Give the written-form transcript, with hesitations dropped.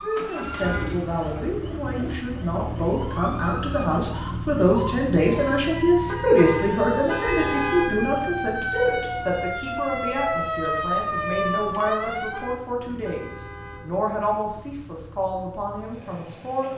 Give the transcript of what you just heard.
How sensible Violet! Why, you should not both come out to the house for those 10 days, and I shall feel seriously hurt and offended if you do not consent to do it." That the keeper of the atmosphere plant had made no wireless report for 2 days, nor had almost ceaseless calls upon him from a score of